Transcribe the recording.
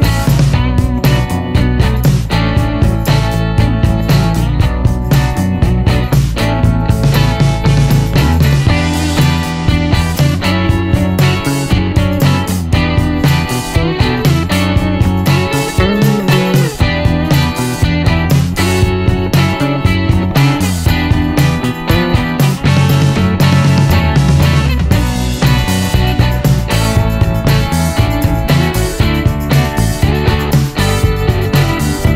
(no speech)